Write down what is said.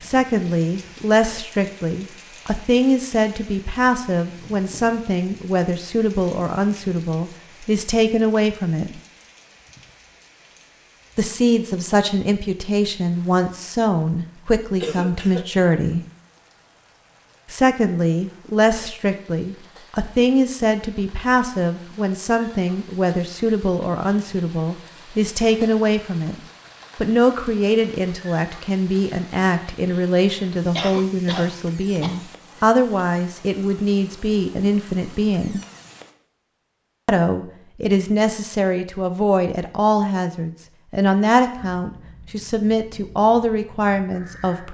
Secondly, less strictly, a thing is said to be passive when something, whether suitable or unsuitable, is taken away from it. The seeds of such an imputation, once sown, quickly come to maturity. Secondly, less strictly, a thing is said to be passive when something, whether suitable or unsuitable, is taken away from it. But no created intellect can be an act in relation to the whole universal being, otherwise it would needs be an infinite being. It is necessary to avoid at all hazards, and on that account to submit to all the requirements of